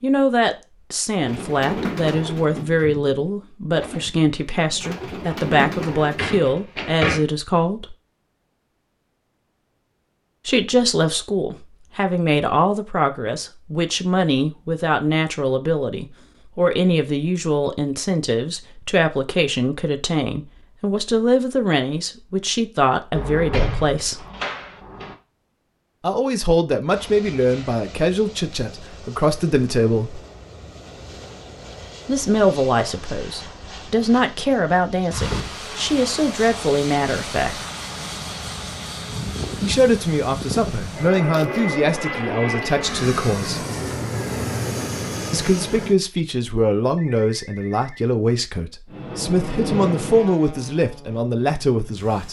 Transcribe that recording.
You know that sand flat that is worth very little, but for scanty pasture, at the back of the Black Hill, as it is called? She had just left school, having made all the progress which money without natural ability, or any of the usual incentives to application could attain, and was to live at the Rennies, which she thought a very dull place. I always hold that much may be learned by a casual chit-chat across the dinner table. Miss Melville, I suppose, does not care about dancing. She is so dreadfully matter-of-fact. He showed it to me after supper, knowing how enthusiastically I was attached to the cause. His conspicuous features were a long nose and a light yellow waistcoat. Smith hit him on the former with his left and on the latter with his right.